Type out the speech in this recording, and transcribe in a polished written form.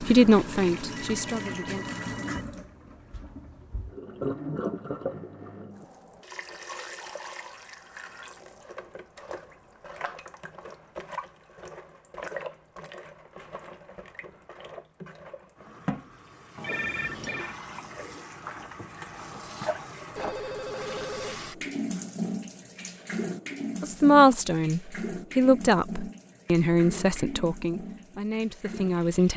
She did not faint. She struggled again. What's the milestone? He looked up. In her incessant talking, I named the thing I was intending.